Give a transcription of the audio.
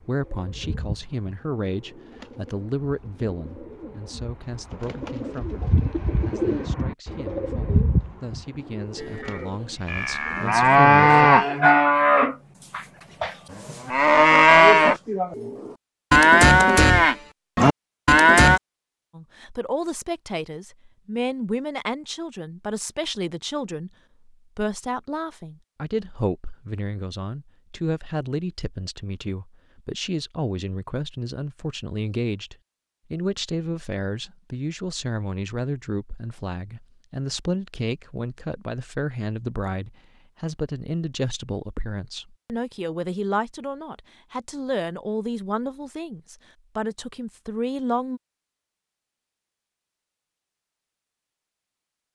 whereupon she calls him, in her rage, a deliberate villain, and so casts the broken thing from her, as that it strikes him and falling. Thus he begins, after a long silence, once but all the spectators, men, women and children, but especially the children, burst out laughing. I did hope, Veneering goes on, to have had Lady Tippins to meet you, but she is always in request and is unfortunately engaged. In which state of affairs, the usual ceremonies rather droop and flag, and the splendid cake, when cut by the fair hand of the bride, has but an indigestible appearance. Pinocchio, whether he liked it or not, had to learn all these wonderful things, but it took him 3 long